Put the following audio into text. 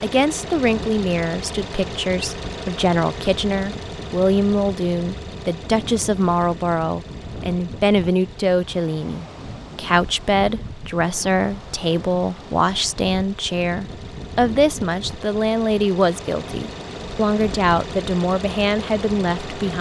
Against the wrinkly mirror stood pictures of General Kitchener, William Muldoon, the Duchess of Marlborough, and Benvenuto Cellini. Couch bed, dresser, table, washstand, chair. Of this much the landlady was guilty. Longer doubt that de Morbihan had been left behind.